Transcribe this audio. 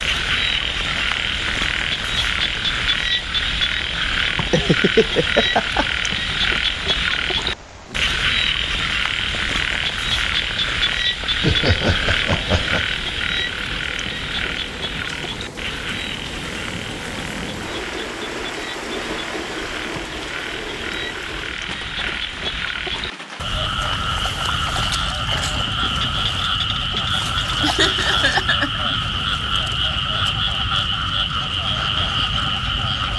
(no speech)